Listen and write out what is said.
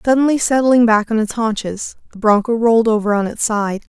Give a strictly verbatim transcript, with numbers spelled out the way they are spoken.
Suddenly settling back on its haunches, the bronco rolled over on its side,